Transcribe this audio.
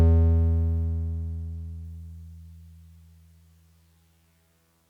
(no speech)